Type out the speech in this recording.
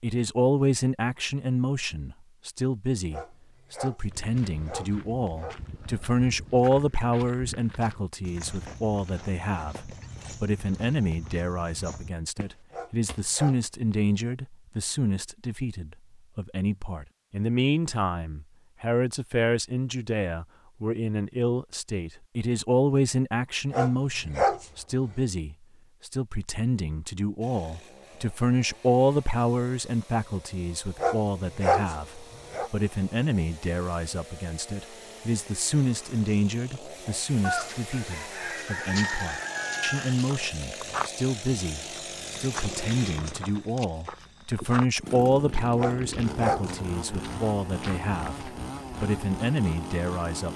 It is always in action and motion, still busy, still pretending to do all, to furnish all the powers and faculties with all that they have. But if an enemy dare rise up against it, it is the soonest endangered, the soonest defeated, of any part. In the meantime, Herod's affairs in Judea were in an ill state. It is always in action and motion, still busy, still pretending to do all, to furnish all the powers and faculties with all that they have. But if an enemy dare rise up against it, it is the soonest endangered, the soonest defeated, of any part. Action and motion, still busy, still pretending to do all, to furnish all the powers and faculties with all that they have. But if an enemy dare rise up